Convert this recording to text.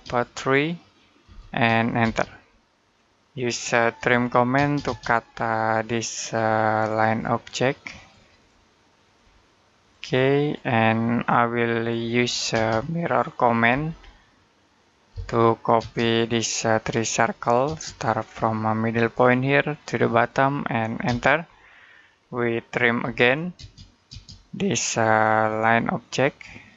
part 3 and enter. Use trim command to cut this line object. Okay, and I will use mirror command to copy this 3 circle, start from a middle point here to the bottom and enter. We trim again this line object.